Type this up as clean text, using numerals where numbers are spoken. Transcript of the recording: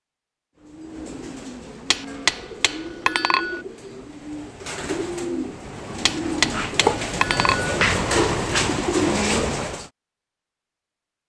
(no speech)